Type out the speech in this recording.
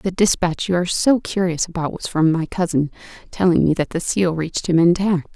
The dispatch you are so curious about was from my cousin, telling me that the seal reached him intact.